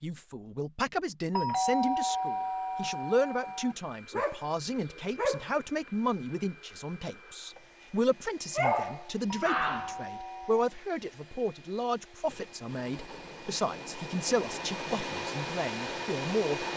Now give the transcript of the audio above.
You fool, we'll pack up his dinner and send him to school. He shall learn about 2 times and parsing and capes and how to make money with inches on tapes. We'll apprentice him then to the drapery trade, where I've heard it reported large profits are made. Besides, he can sell us cheap buttons and braid, or more.